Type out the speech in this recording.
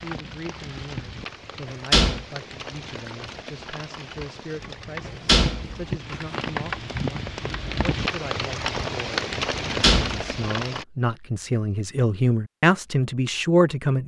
He is grief and mourning, till the night reflected each of them was passing through a spiritual crisis, such as does not come often. What should I tell him? Snarled, not concealing his ill humor, asked him to be sure to come at